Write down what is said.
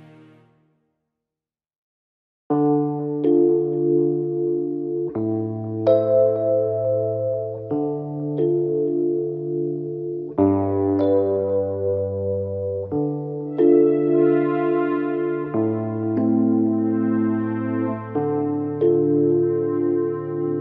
(no speech)